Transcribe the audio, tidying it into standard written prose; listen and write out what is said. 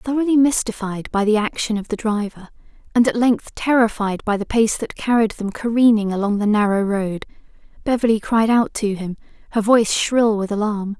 Thoroughly mystified by the action of the driver, and at length terrified by the pace that carried them careening along the narrow road, Beverly cried out to him, her voice shrill with alarm.